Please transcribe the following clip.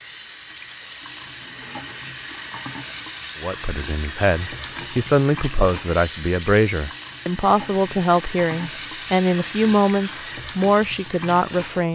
What put it in his head, he suddenly proposed that I should be a brazier. Impossible to help hearing, and in a few moments more she could not refrain.